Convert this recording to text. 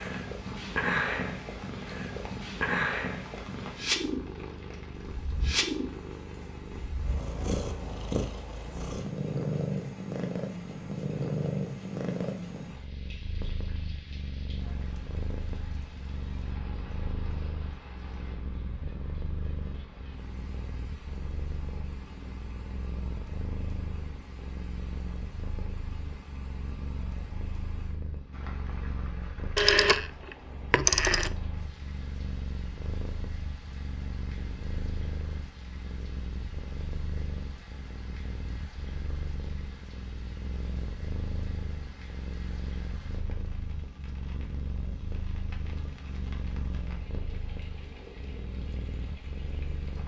(no speech)